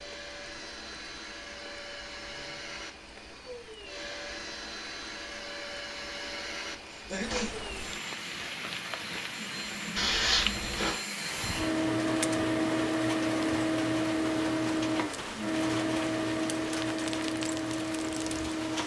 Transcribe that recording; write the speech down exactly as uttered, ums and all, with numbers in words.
(no speech)